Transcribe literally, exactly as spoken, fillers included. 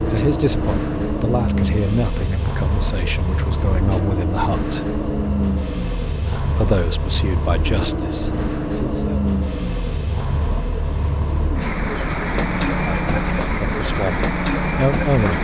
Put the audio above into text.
To his disappointment, the lad could hear nothing of the conversation which was going on within the hut. For those pursued by justice, since then, across the swamp, known only